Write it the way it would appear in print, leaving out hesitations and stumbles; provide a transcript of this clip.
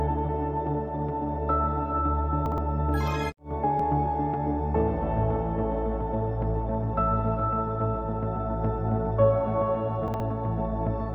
(no speech)